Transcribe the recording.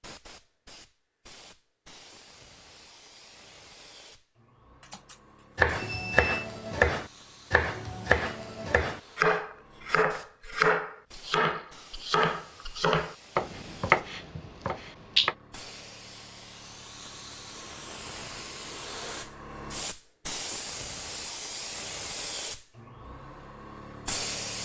(no speech)